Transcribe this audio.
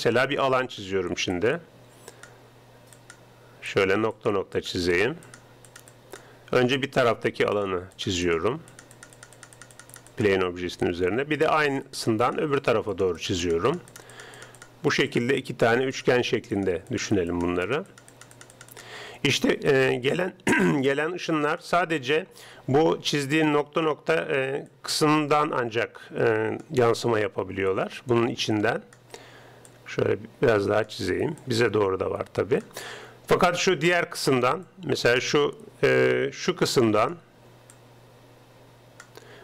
Mesela bir alan çiziyorum şimdi. Şöyle nokta nokta çizeyim. Önce bir taraftaki alanı çiziyorum. Plane objesinin üzerine. Bir de aynısından öbür tarafa doğru çiziyorum. Bu şekilde iki tane üçgen şeklinde düşünelim bunları. İşte gelen ışınlar sadece bu çizdiğin nokta nokta kısmından ancak yansıma yapabiliyorlar. Bunun içinden. Şöyle biraz daha çizeyim. Bize doğru da var tabi. Fakat şu diğer kısımdan, mesela şu kısımdan